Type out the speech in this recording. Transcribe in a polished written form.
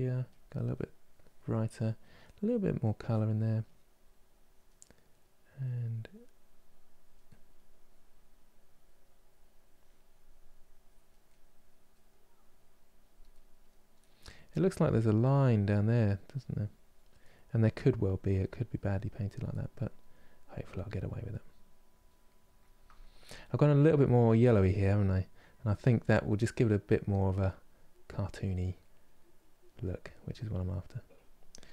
Here, go a little bit brighter, a little bit more colour in there, and it looks like there's a line down there, doesn't there? And there could well be, it could be badly painted like that, but hopefully I'll get away with it. I've gone a little bit more yellowy here, haven't I? And I think that will just give it a bit more of a cartoony look, which is what I'm after.